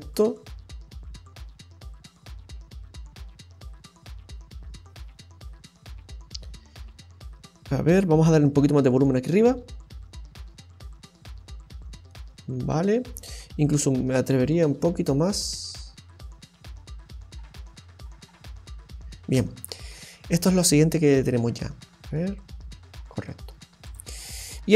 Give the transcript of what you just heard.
A ver, vamos a darle un poquito más de volumen aquí arriba. Vale. Incluso me atrevería un poquito más. Bien. Esto es lo siguiente que tenemos ya. A ver. Correcto.